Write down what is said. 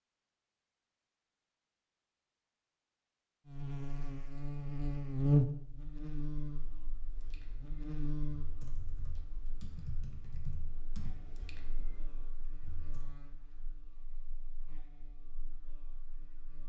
(no speech)